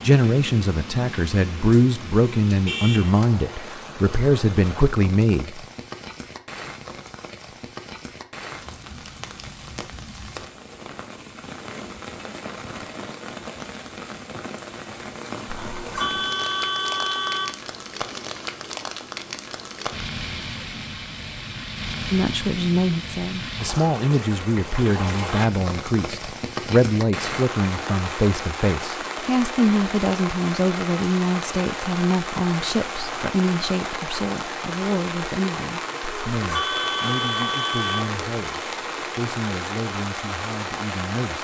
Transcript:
Generations of attackers had bruised, broken, and undermined it. Repairs had been quickly made. Much what Janae had said. The small images reappeared and the babble increased, red lights flickering from face to face. He asked them 6 times over whether the United States had enough armed ships for any shape or sort of war with anyone. Maybe we equal one whole. Jason was laboring too hard to even notice